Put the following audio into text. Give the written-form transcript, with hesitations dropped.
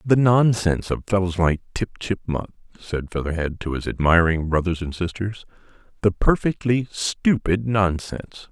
"The nonsense of fellows like Tip Chipmunk," said Featherhead to his admiring brothers and sisters. "The perfectly stupid nonsense."